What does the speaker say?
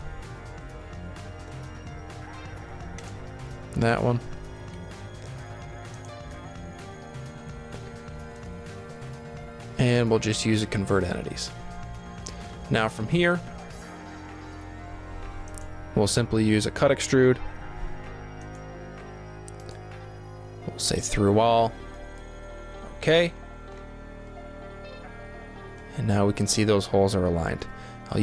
That one. And we'll just use a convert entities. Now from here, we'll simply use a cut extrude. We'll say through all. Okay. And now we can see those holes are aligned.